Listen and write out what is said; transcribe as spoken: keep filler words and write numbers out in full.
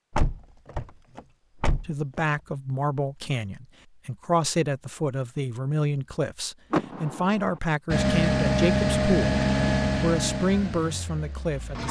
to the back of Marble Canyon and cross it at the foot of the Vermilion Cliffs, and find our packers camped at Jacob's Pool, where a spring bursts from the cliff at the